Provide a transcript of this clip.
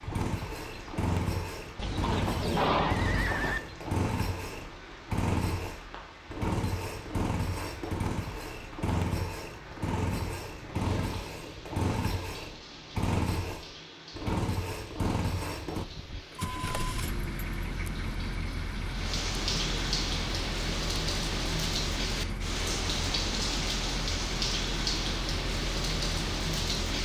(no speech)